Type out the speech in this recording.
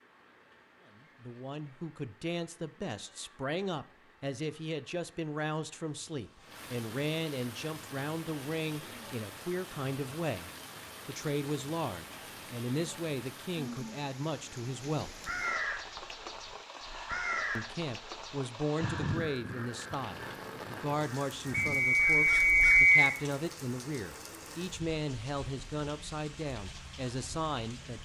The one who could dance the best sprang up as if he had just been roused from sleep and ran and jumped round the ring in a queer kind of way. The trade was large, and in this way the king could add much to his wealth. And Kemp was borne to the grave in the style. The guard marched in front of the corpse, the captain of it in the rear. Each man held his gun upside down as a sign that